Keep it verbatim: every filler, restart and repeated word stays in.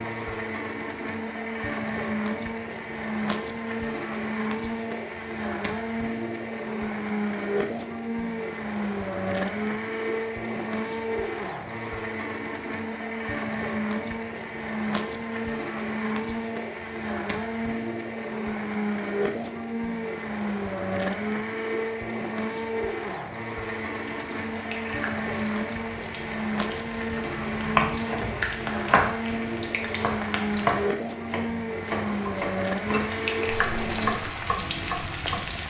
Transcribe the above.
(no speech)